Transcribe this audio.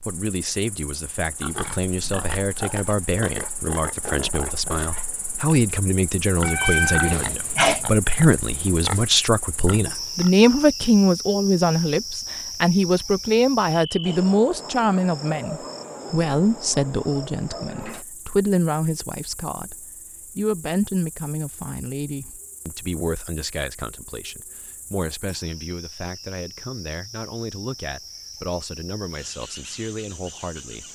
"What really saved you was the fact that you proclaimed yourself a heretic and a barbarian," remarked the Frenchman with a smile. How he had come to make the general's acquaintance I do not know, but apparently he was much struck with Polina. The name of a king was always on her lips, and he was proclaimed by her to be the most charming of men. "Well," said the old gentleman, twiddling round his wife's card, "you are bent on becoming a fine lady." To be worth undisguised contemplation, more especially in view of the fact that I had come there not only to look at, but also to number myself sincerely and wholeheartedly